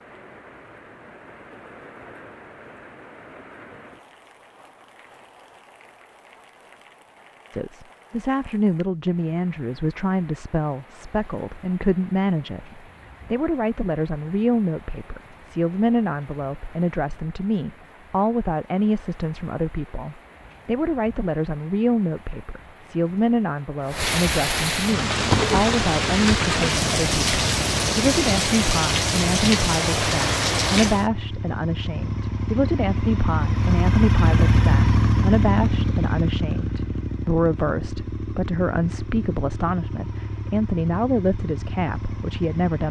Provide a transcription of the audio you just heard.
This afternoon, little Jimmy Andrews was trying to spell speckled and couldn't manage it. They were to write the letters on real notepaper, seal them in an envelope, and address them to me, all without any assistance from other people. They were to write the letters on real notepaper, seal them in an envelope, and address them to me, all without any assistance from other people. It was at Anthony Pye, and Anthony Pye looked back, unabashed and unashamed. He looked at Anthony Pye, and Anthony Pye looked back, unabashed and unashamed. Nor reversed, but to her unspeakable astonishment, Anthony not only lifted his cap, which he had never done